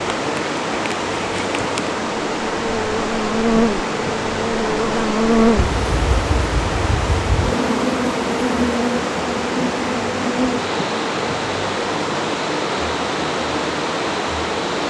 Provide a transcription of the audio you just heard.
(no speech)